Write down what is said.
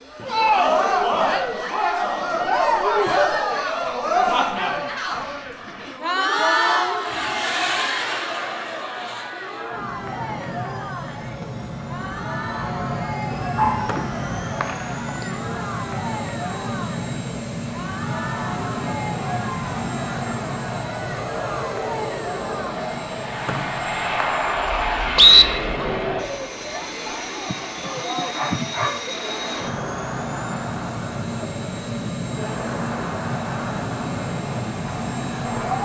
(no speech)